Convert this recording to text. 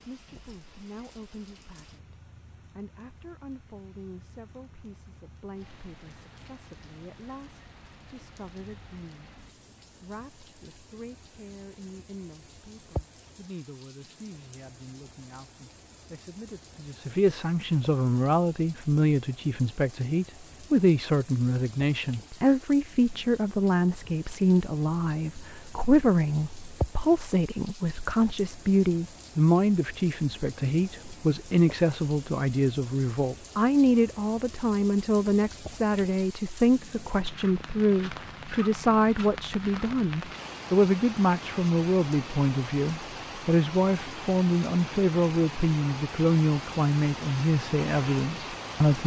Mr. Booth now opened his packet, and after unfolding several pieces of blank paper successively, at last discovered a guinea, wrapped with great care in the notepaper. The needle were the theme he had been looking after. They submitted to the severe sanctions of a morality familiar to Chief Inspector Heat with a certain resignation. Every feature of the landscape seemed alive, quivering, pulsating with conscious beauty. The mind of Chief Inspector Heat was inaccessible to ideas of revolt. I needed all the time until the next Saturday to think the question through, to decide what should be done. It was a good match from a worldly point of view, but his wife formed an unfavorable opinion of the colonial climate on hearsay evidence.